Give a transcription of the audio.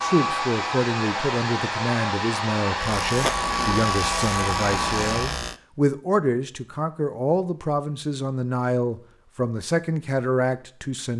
Troops were accordingly put under the command of Ismail Pasha, the youngest son of the viceroy, with orders to conquer all the provinces on the Nile from the Second Cataract to Sennaar.